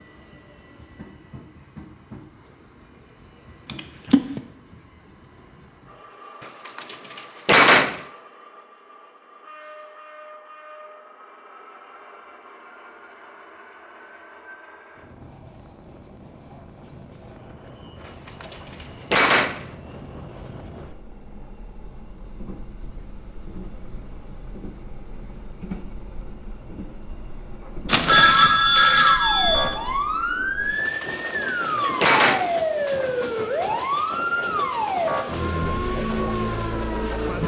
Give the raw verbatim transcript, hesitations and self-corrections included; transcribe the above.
(no speech)